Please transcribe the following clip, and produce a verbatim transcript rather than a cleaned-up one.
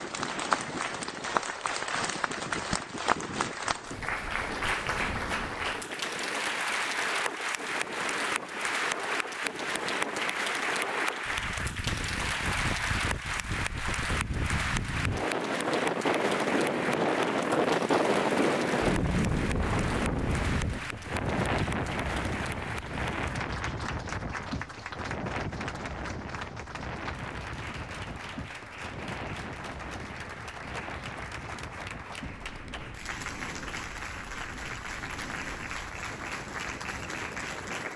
(no speech)